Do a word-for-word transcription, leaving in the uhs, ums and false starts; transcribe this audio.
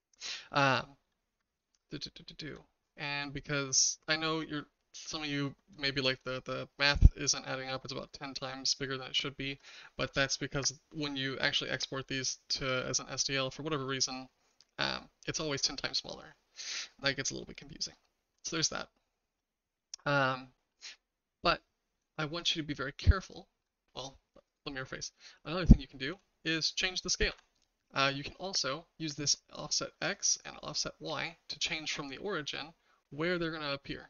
Um, do, do, do, do, do. And because I know you're, some of you maybe like the, the math isn't adding up, it's about ten times bigger than it should be, but that's because when you actually export these to as an S D L, for whatever reason, um, it's always ten times smaller. That gets a little bit confusing. So there's that. Um, but I want you to be very careful. Well, let me rephrase. Another thing you can do is change the scale. Uh, you can also use this offset X and offset Y to change from the origin where they're going to appear.